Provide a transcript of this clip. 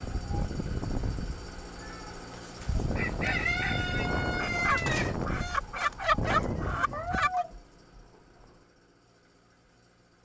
(no speech)